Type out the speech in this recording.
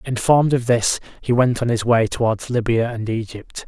Informed of this, he went on his way towards Libya and Egypt.